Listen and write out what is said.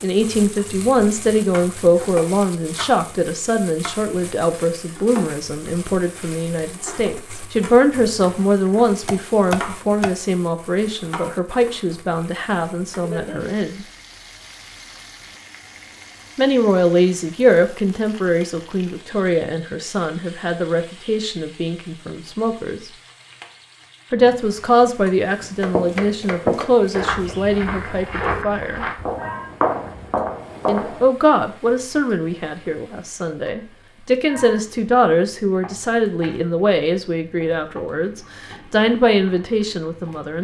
In 1851, steady-going folk were alarmed and shocked at a sudden and short-lived outburst of bloomerism imported from the United States. She had burned herself more than once before in performing the same operation, but her pipe she was bound to have, and so met her end. Many royal ladies of Europe, contemporaries of Queen Victoria and her son, have had the reputation of being confirmed smokers. Her death was caused by the accidental ignition of her clothes as she was lighting her pipe at the fire. And, oh God, what a sermon we had here last Sunday. Dickens and his 2 daughters, who were decidedly in the way, as we agreed afterwards, dined by invitation with the mother and